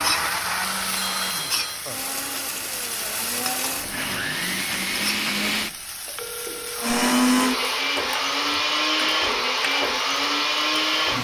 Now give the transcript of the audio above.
(no speech)